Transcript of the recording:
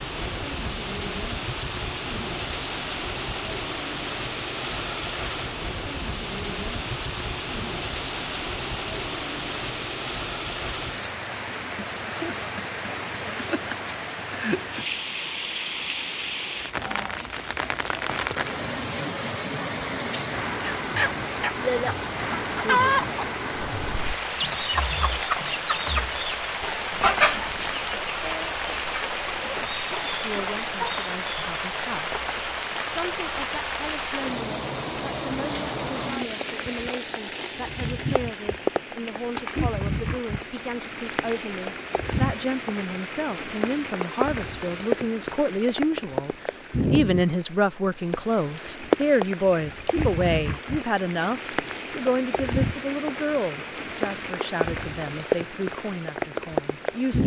Something of that hellish loneliness, that demoniac desire for immolation that had assailed us in the haunted hollow of the ruins began to creep over me. That gentleman himself came in from the harvest field looking as courtly as usual, even in his rough working clothes. Here, you boys, keep away. You've had enough. You're going to give this to the little girl, Jasper shouted to them as they threw coin after coin. You